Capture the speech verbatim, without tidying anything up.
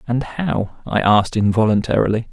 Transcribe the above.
And how? I asked involuntarily.